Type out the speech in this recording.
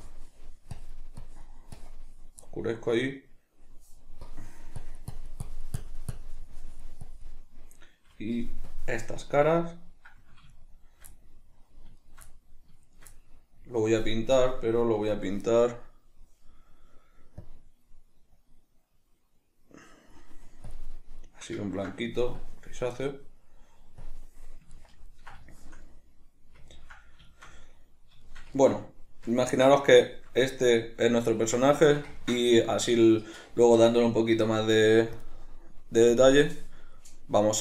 これかい？y estas caras lo voy a pintar, pero lo voy a pintar así, un blanquito grisáceo. Bueno, imaginaros que este es nuestro personaje y así luego dándole un poquito más de detalle vamos